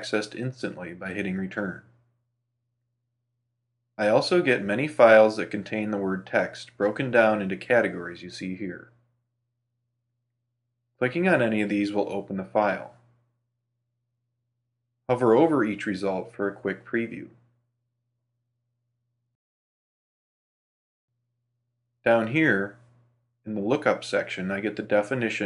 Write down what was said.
accessed instantly by hitting return. I also get many files that contain the word text broken down into categories you see here. Clicking on any of these will open the file. Hover over each result for a quick preview. Down here, in the lookup section, I get the definition